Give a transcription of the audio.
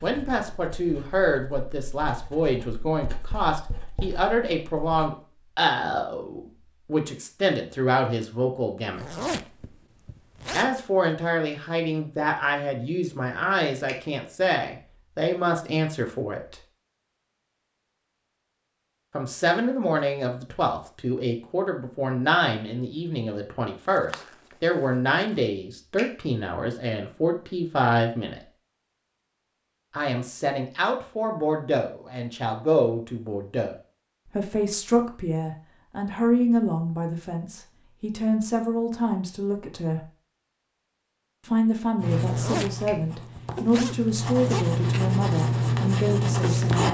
When Passepartout heard what this last voyage was going to cost, he uttered a prolonged "Oh!" which extended throughout his vocal gamut. As for entirely hiding that I had used my eyes, I can't say. They must answer for it. From 7 in the morning of the 12th to a quarter before 9 in the evening of the 21st, there were 9 days, 13 hours, and 45 minutes. I am setting out for Bordeaux, and shall go to Bordeaux. Her face struck Pierre, and hurrying along by the fence, he turned several times to look at her. Find the family of that civil servant in order to restore the daughter to her mother and build a citizen.